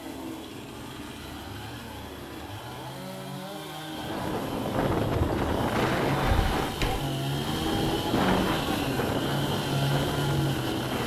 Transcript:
(no speech)